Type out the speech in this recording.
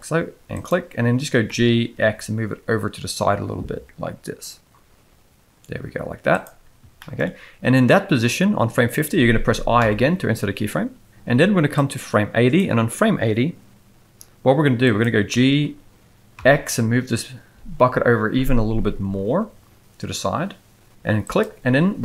So, and click, and then just go G, X, and move it over to the side a little bit like this. There we go, like that. Okay, and in that position on frame 50, you're going to press I again to insert a keyframe. And then we're going to come to frame 80, and on frame 80, what we're going to do, we're going to go G, X, and move this bucket over even a little bit more to the side, and click, and then